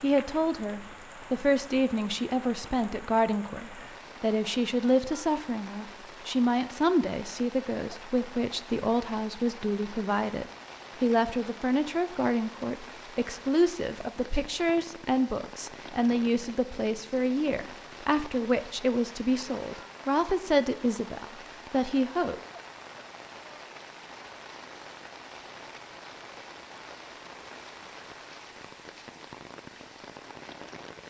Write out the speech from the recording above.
He had told her, the first evening she ever spent at Gardencourt, that if she should live to suffer enough, she might some day see the goods with which the old house was duly provided. He left her the furniture of Gardencourt, exclusive of the pictures and books, and the use of the place for a year, after which it was to be sold. Ralph had said to Isabel that he hoped